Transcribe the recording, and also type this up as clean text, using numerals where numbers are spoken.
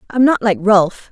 I'm not like Rolf.